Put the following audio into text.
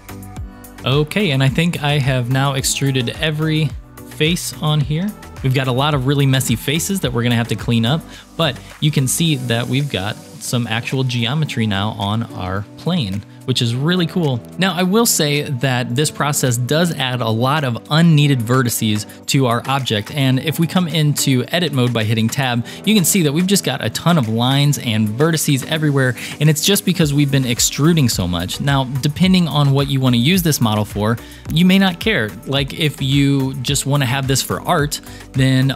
Okay, and I think I have now extruded every face on here. We've got a lot of really messy faces that we're gonna have to clean up, but you can see that we've got some actual geometry now on our plane, which is really cool. Now, I will say that this process does add a lot of unneeded vertices to our object, and if we come into edit mode by hitting tab, you can see that we've just got a ton of lines and vertices everywhere, and it's just because we've been extruding so much. Now, depending on what you want to use this model for, you may not care. Like if you just want to have this for art, then